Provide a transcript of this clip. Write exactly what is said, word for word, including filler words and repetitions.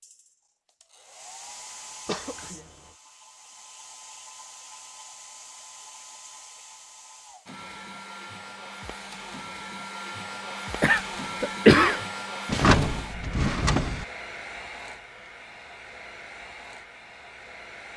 (no speech)